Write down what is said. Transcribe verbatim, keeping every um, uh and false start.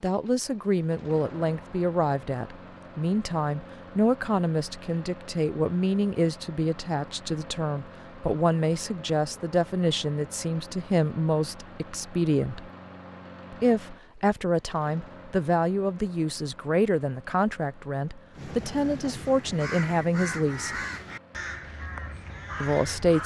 Doubtless agreement will at length be arrived at. Meantime, no economist can dictate what meaning is to be attached to the term, but one may suggest the definition that seems to him most expedient. If, after a time, the value of the use is greater than the contract rent, the tenant is fortunate in having his lease. Estates